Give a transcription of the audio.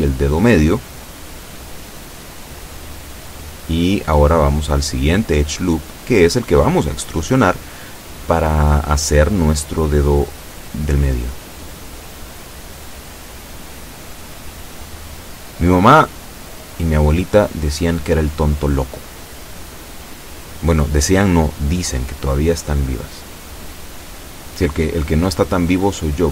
el dedo medio. Y ahora vamos al siguiente edge loop, que es el que vamos a extrusionar para hacer nuestro dedo del medio. Mi mamá y mi abuelita decían que era el tonto loco. Bueno, decían no, dicen que todavía están vivas. Si el que no está tan vivo soy yo,